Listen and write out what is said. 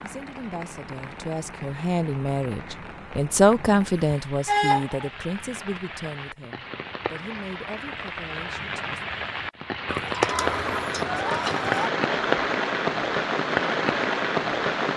He sent an ambassador to ask her hand in marriage, and so confident was he that the princess would return with him, that he made every preparation to